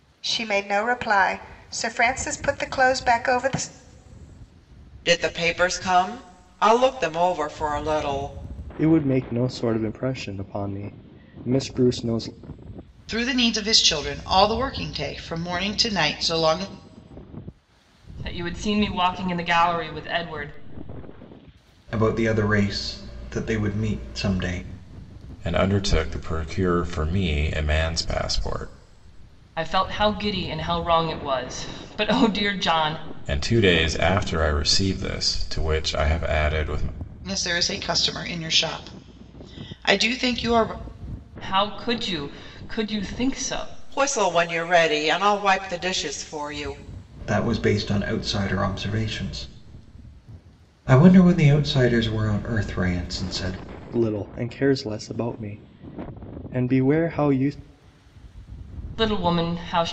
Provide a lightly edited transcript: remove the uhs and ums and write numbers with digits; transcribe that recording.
She made no reply. Sir Francis put the clothes back over the... Did the papers come? I'll look them over for a little. It would make no sort of impression upon me. Miss Bruce knows... Through the needs of his children, all the working day, from morning to night, so long as... That you had seen me walking in the gallery with Edward. About the other race, that they would meet someday. And undertook to procure for me a man's passport. I felt how giddy and how wrong it was. But oh dear John. And 2 days after I received this, to which I have added with... Yes, there is a customer in your shop. I do think you are... How could you? Could you think so? Whistle when you're ready, and I'll wipe the dishes for you. That was based on outsider observations. I wonder when the outsiders were on Earth, Ryanson said. Little, and cares less about me. And beware how you... Little woman, how